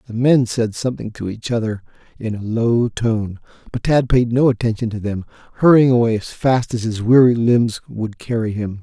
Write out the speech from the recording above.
The men said something to each other in a low tone, but Tad paid no attention to them, hurrying away as fast as his weary limbs would carry him.